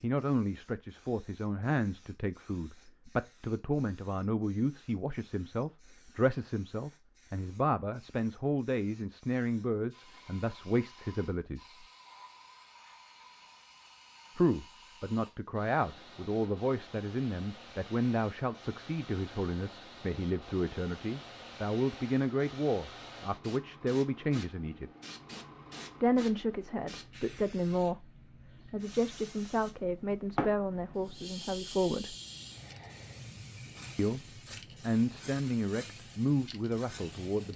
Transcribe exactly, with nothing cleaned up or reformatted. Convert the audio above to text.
He not only stretches forth his own hands to take food, but to the torment of our noble youths he washes himself, dresses himself, and his barber spends whole days in snaring birds and thus wastes his abilities. True, but not to cry out with all the voice that is in them that when thou shalt succeed to his holiness, may he live through eternity, thou wilt begin a great war, after which there will be changes in Egypt. Glenarvan shook his head, but said no more, as a gesture from Thalcave made them spur on their horses and hurry forward. And standing erect, moved with a rattle toward the